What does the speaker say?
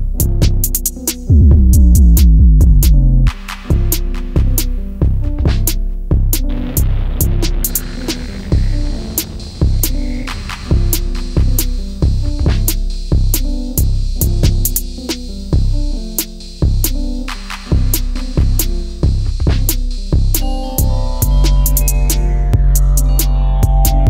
(no speech)